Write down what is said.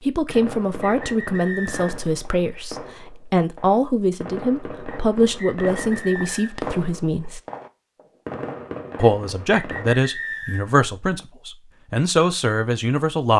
People came from afar to recommend themselves to his prayers, and all who visited him published what blessings they received through his means. The whole is objective, that is, universal principles, and so serve as universal law